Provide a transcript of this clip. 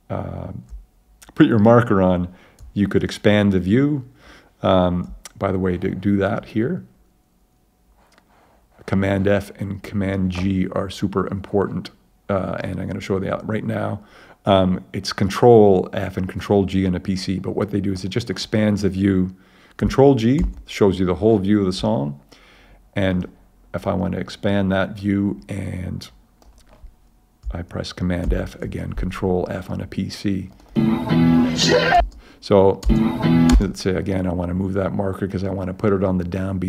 put your marker on, you could expand the view. By the way, to do that here, Command F and Command G are super important, and I'm going to show that right now. It's Control F and Control G on a PC, but what they do is it just expands the view. Control G shows you the whole view of the song, and if I want to expand that view and I press Command F, again, Control F on a PC. So let's say again I want to move that marker because I want to put it on the downbeat.